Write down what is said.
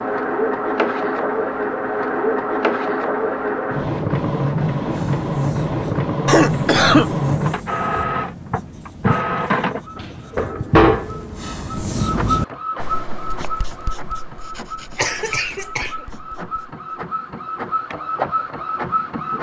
(no speech)